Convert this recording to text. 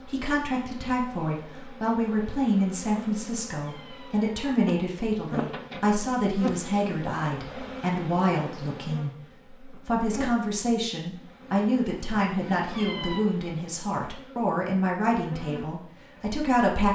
He contracted typhoid while we were playing in San Francisco, and it terminated fatally. I saw that he was haggard-eyed and wild-looking. From his conversation, I knew that time had not healed the wound in his heart. In my writing table, I took out a pack